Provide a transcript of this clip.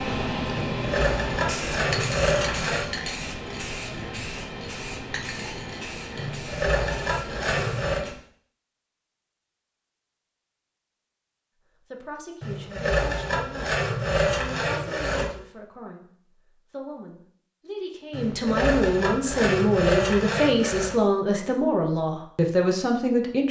The prosecution reproached the woman and cross-examined for a crime. The woman: Lily came to my room on Sunday morning with a face as long as the moral law. If there was something that